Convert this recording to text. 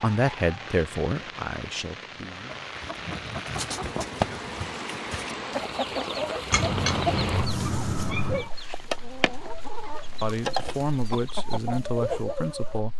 On that head, therefore, I shall be... body, the form of which is an intellectual principle,